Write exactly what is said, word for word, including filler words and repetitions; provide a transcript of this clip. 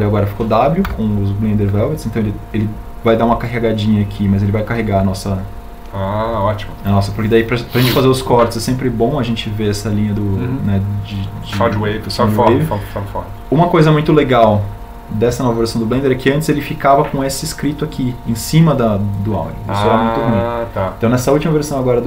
Agora ficou W com os Blender Velvets, então ele, ele vai dar uma carregadinha aqui, mas ele vai carregar a nossa... Ah, ótimo. Nossa, porque daí pra, pra gente fazer os cortes é sempre bom a gente ver essa linha do... Uhum. Né, de, de Sound Wave, Sound Wave. Uma coisa muito legal dessa nova versão do Blender é que antes ele ficava com esse escrito aqui, em cima da, do áudio. Isso ah, era muito ruim. Tá. Então nessa última versão agora do